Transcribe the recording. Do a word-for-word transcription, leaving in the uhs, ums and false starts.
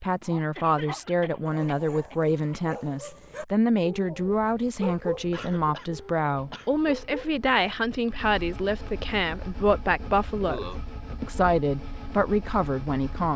Patsy and her father stared at one another with grave intentness. Then the Major drew out his handkerchief and mopped his brow. Almost every day hunting parties left the camp and brought back buffalo. Excited, but recovered when he calmed